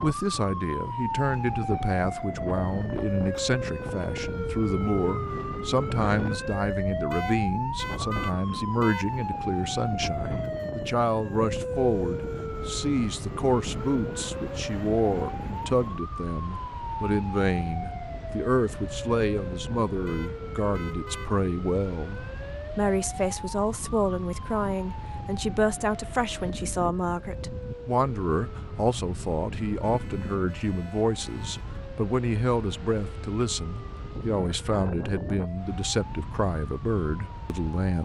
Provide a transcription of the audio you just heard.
With this idea, he turned into the path which wound in an eccentric fashion through the moor, sometimes diving into ravines, sometimes emerging into clear sunshine. The child rushed forward, seized the coarse boots which she wore, and tugged at them, but in vain. The earth which lay on his mother guarded its prey well. Mary's face was all swollen with crying, and she burst out afresh when she saw Margaret. Wanderer also thought he often heard human voices, but when he held his breath to listen, he always found it had been the deceptive cry of a bird. Little lamb.